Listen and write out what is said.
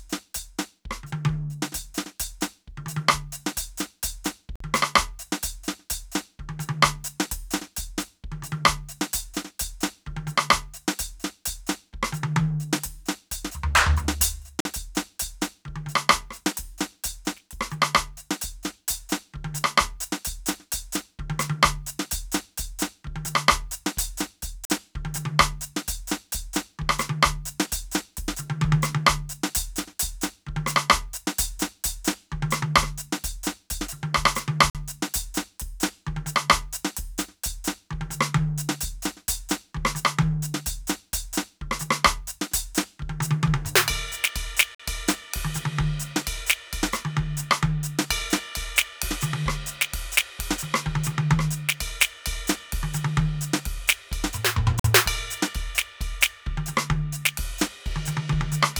(no speech)